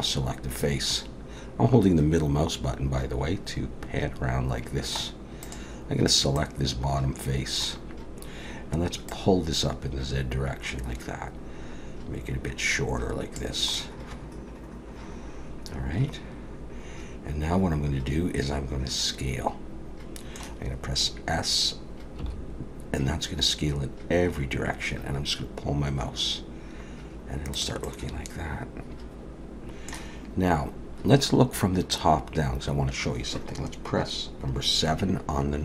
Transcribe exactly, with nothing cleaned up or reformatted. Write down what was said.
select a face. I'm holding the middle mouse button, by the way, to pan around like this. I'm going to select this bottom face. And let's pull this up in the Z direction like that. Make it a bit shorter like this. Alright. And now what I'm going to do is I'm going to scale. I'm going to press S, and that's going to scale in every direction. And I'm just going to pull my mouse, and it'll start looking like that. Now, let's look from the top down, because I want to show you something. Let's press number seven on the